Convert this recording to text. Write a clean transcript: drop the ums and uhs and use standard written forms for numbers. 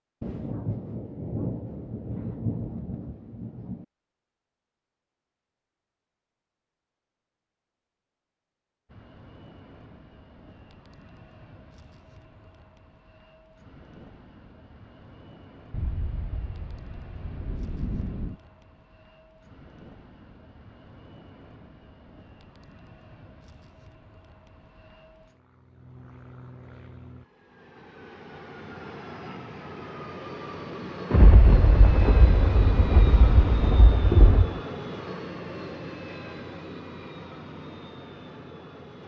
(no speech)